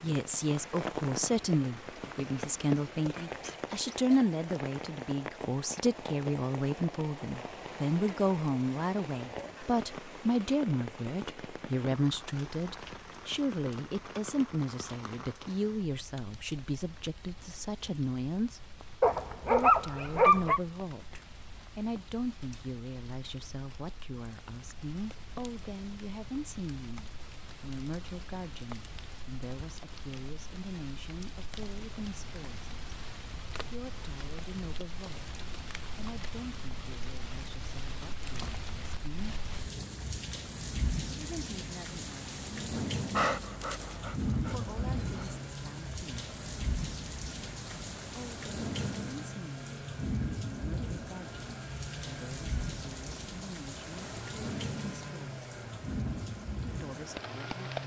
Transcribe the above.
Yes, yes, of course, certainly, agreed Mrs. Kendall faintly, as she turned and led the way to the big four-seated carryall waiting for them. Then we'll go home right away. But, my dear Margaret, he remonstrated, surely it isn't necessary that you yourself should be subjected to such annoyance. You look tired and overwrought, and I don't think you realize yourself what you are asking. Oh, then you haven't seen him, murmured her guardian, and there was a curious intonation of relief in his voice. You are tired and overwrought, and I don't think you realize yourself what you are asking. Isn't he nothing else but a wonderful person? For all our things stand against us. Oh, then you haven't seen him, murmured her guardian, and there was a curious intonation of relief in his voice. Did Doris hear her